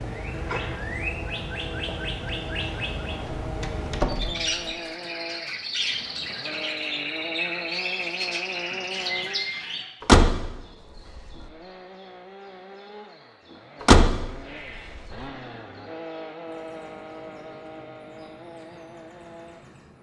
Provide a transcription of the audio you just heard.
(no speech)